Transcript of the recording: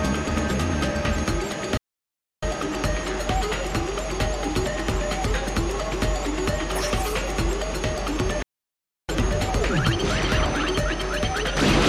(no speech)